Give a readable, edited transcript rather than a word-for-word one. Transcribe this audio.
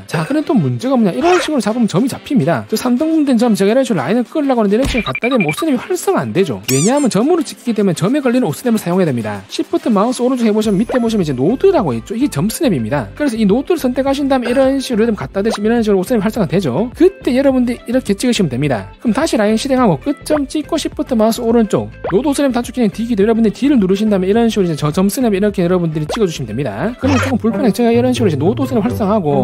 자, 그럼 또 문제가 뭐냐, 이런 식으로 잡으면 점이 잡힙니다. 저 3등분 된 점 제가 이런 식으로 라인을 끌려고 하는데 이런 식으로 갖다 대면 옵스냅이 활성화 안 되죠. 왜냐하면 점으로 찍기 때문에 점에 걸리는 옵스냅을 사용해야 됩니다. 시프트 마우스 오른쪽 해보시면 밑에 보시면 이제 노드라고 있죠. 이게 점 스냅입니다. 그래서 이 노드를 선택하신 다음에 이런 식으로 리듬 갖다 대시면 이런 식으로 옵스냅이 활성화 되죠. 그때 여러분들이 이렇게 찍으시면 됩니다. 그럼 다시 라인 실행하고 끝점 찍고 시프트 마우스 오른쪽 노드 옵스냅 단축 기능 D기도 여러분들이 D를 누르신 다음에 이런 식으로 이제 저 점 스냅 이렇게 여러분들이 찍어주시면 됩니다. 그러면 조금 불편해. 제가 이런 식으로 이제 노드 옵스냅 활성화하고